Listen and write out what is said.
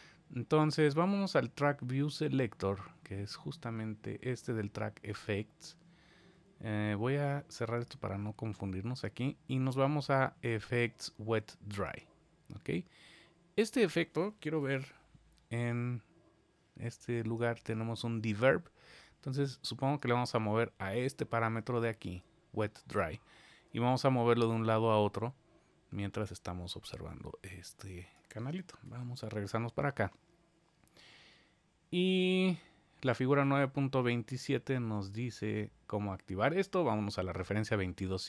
Entonces vámonos al track View Selector, que es justamente este del track Effects. Voy a cerrar esto para no confundirnos aquí y nos vamos a Effects Wet Dry. ¿Okay? Este efecto quiero ver en este lugar. Tenemos un Deverb, entonces supongo que le vamos a mover a este parámetro de aquí, Wet Dry, y vamos a moverlo de un lado a otro mientras estamos observando este canalito. Vamos a regresarnos para acá. Y la figura 9.27 nos dice cómo activar esto. Vámonos a la referencia 22